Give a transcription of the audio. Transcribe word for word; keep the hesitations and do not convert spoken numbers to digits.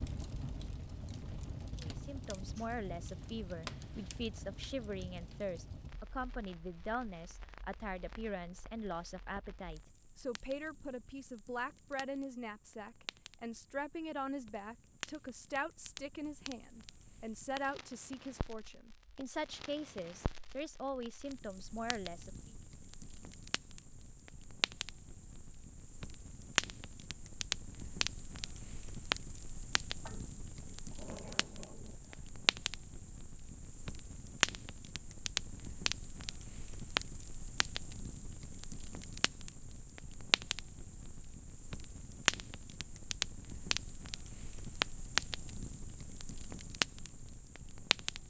Symptoms more or less of fever, with fits of shivering and thirst, accompanied with dullness, a tired appearance, and loss of appetite. So Peter put a piece of black bread in his knapsack, and strapping it on his back, took a stout stick in his hand, and set out to seek his fortune. In such cases, there is always symptoms more or less of fever.